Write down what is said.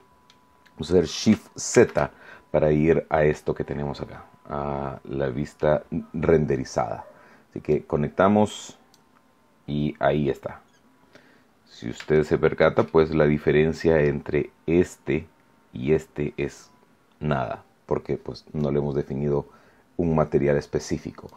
Vamos a hacer Shift Z para ir a esto que tenemos acá, a la vista renderizada. Así que conectamos y ahí está. Si usted se percata, pues la diferencia entre este y este es nada, porque pues no le hemos definido un material específico.